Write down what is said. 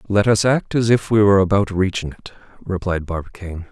"Let us act as if we were about reaching it," replied Barbicane.